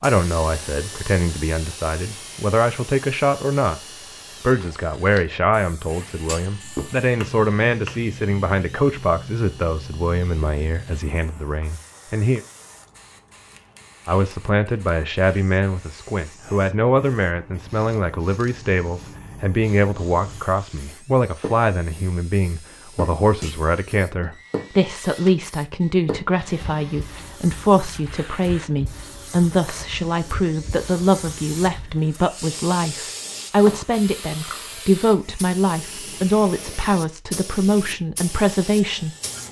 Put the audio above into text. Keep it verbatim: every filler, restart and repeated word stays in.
I don't know, I said, pretending to be undecided, whether I shall take a shot or not. Birds has got wary shy, I'm told, said William. That ain't the sort of man to see sitting behind a coach box, is it though, said William in my ear, as he handed the rein. And here I was supplanted by a shabby man with a squint, who had no other merit than smelling like a livery stables and being able to walk across me, more like a fly than a human being, while the horses were at a canter. This at least I can do to gratify you, and force you to praise me, and thus shall I prove that the love of you left me but with life. I would spend it then, devote my life and all its powers to the promotion and preservation